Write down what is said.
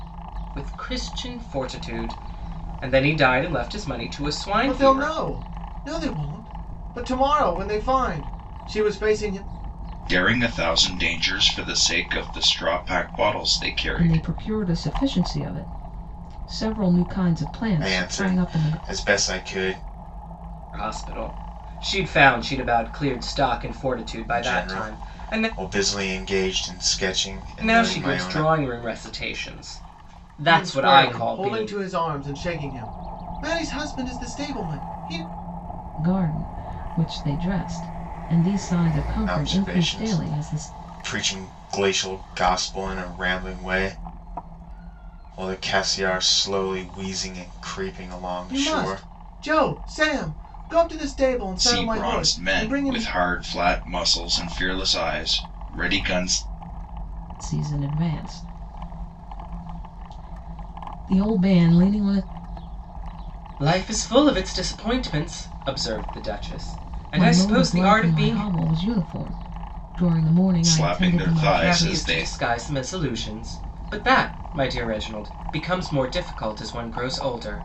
with Christian fortitude. And then he died and left his money to a swine fever. But they'll know. No, they won't. But tomorrow, when they find she was facing him. Daring 1,000 dangers for the sake of the straw-packed bottles they carried. And they procured a sufficiency of it. Several new kinds of plants sprang up in the... as best I could. Hospital. She'd found she'd about cleared stock and fortitude by that time. And now busily engaged in sketching. And now she gives drawing room recitations. That's what I call being... holding to his arms and shaking him. Maddie's husband is the stableman. Garden, which they dressed. And these signs of comfort increased daily as this... preaching glacial gospel in a rambling way, while the Cassiar slowly wheezing and creeping along the shore. Joe, Sam, go up to the stable and settle my horse. Men with hard, flat muscles and fearless eyes, ready guns. Season advanced. The old man leaning on it. Life is full of its disappointments, observed the Duchess. And I suppose the art of being was uniform. During the morning, slapping their thighs as they disguise them as illusions. But that, my dear Reginald, becomes more difficult as one grows older.